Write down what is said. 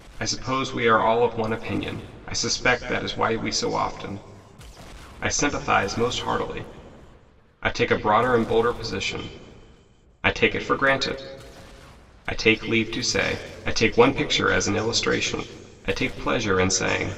I suppose we are all of one opinion. I suspect that is why we so often. I sympathize most heartily. I take a broader and bolder position. I take it for granted. I take leave to say, I take one picture as an illustration. I take pleasure in saying,